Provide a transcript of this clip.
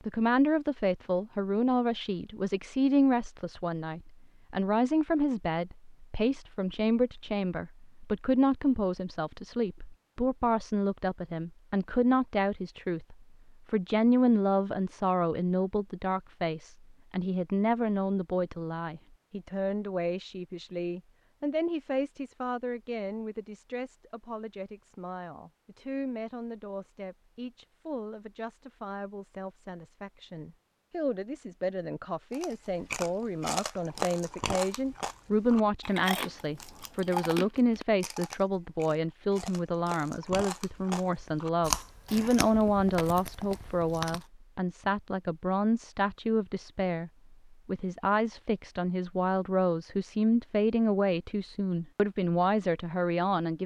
The commander of the faithful, Harun al-Rashid, was exceeding restless one night, and rising from his bed, paced from chamber to chamber, but could not compose himself to sleep. Poor Parson looked up at him, and could not doubt his truth, for genuine love and sorrow ennobled the dark face, and he had never known the boy to lie. He turned away sheepishly, and then he faced his father again with a distressed, apologetic smile. The two met on the doorstep, each full of a justifiable self-satisfaction. "Hilda, this is better than coffee," as St. Paul remarked on a famous occasion. Reuben watched him anxiously, for there was a look in his face that troubled the boy and filled him with alarm as well as with remorse and love. Even Onawandah lost hope for a while, and sat like a bronze statue of despair, with his eyes fixed on his wild rose, who seemed fading away too soon. It would have been wiser to hurry on and give